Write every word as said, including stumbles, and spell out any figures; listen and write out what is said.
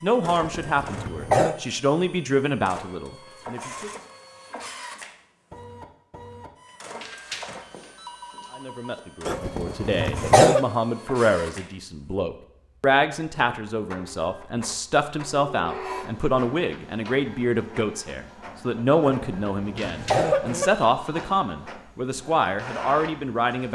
No harm should happen to her. She should only be driven about a little. And if you could... I never met the girl before today. Mohammed Ferreira is a decent bloke. Rags and tatters over himself, and stuffed himself out, and put on a wig and a great beard of goat's hair, so that no one could know him again, and set off for the common, where the squire had already been riding about